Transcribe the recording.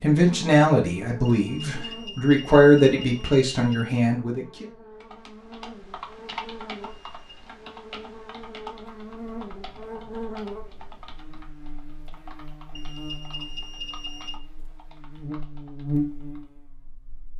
Conventionality, I believe, would require that it be placed on your hand with a kiss.